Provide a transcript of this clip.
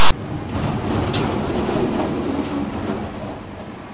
(no speech)